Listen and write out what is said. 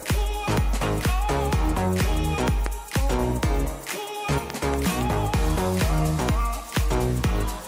(no speech)